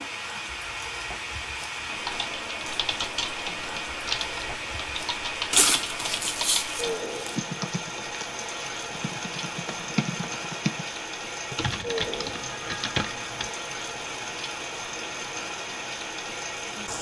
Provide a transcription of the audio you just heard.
(no speech)